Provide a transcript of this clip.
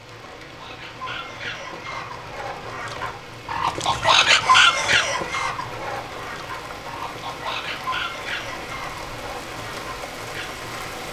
(no speech)